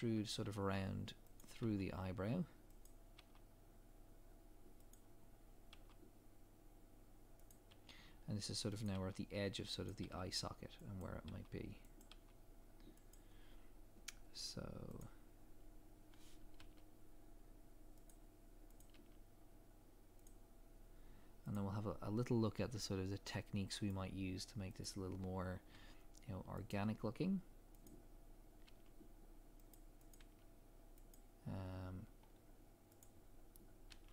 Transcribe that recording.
extrude sort of around through the eyebrow. And this is sort of now we're at the edge of sort of the eye socket and where it might be. So and then we'll have a little look at the sort of the techniques we might use to make this a little more, you know, organic looking.